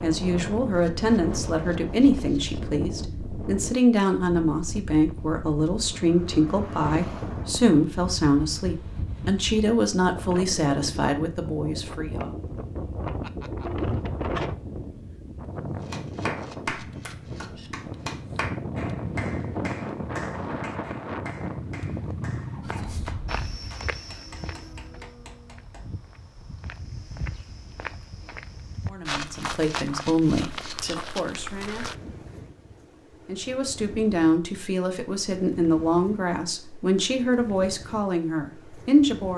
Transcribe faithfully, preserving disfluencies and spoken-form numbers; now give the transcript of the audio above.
As usual, her attendants let her do anything she pleased, and sitting down on a mossy bank where a little stream tinkled by, soon fell sound asleep. And Cheetah was not fully satisfied with the boy's free hug. Ornaments and playthings only, of course, right? And she was stooping down to feel if it was hidden in the long grass when she heard a voice calling her, Ingeborg.